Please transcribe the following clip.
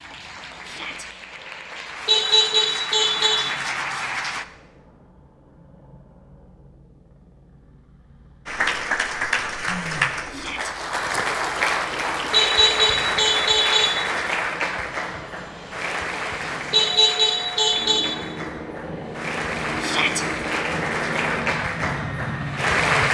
(no speech)